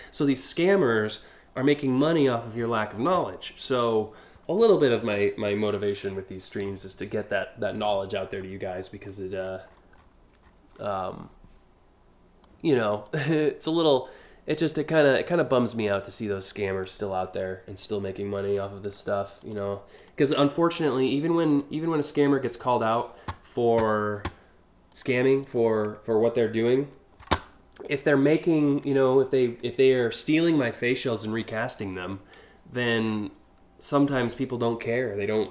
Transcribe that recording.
So these scammers are making money off of your lack of knowledge. So a little bit of my motivation with these streams is to get that knowledge out there to you guys, because it, you know, it's a little, it kind of bums me out to see those scammers still out there and still making money off of this stuff, you know, because unfortunately, even when a scammer gets called out for scamming for what they're doing, if they're making, you know, if they are stealing my face shells and recasting them, then sometimes people don't care. They don't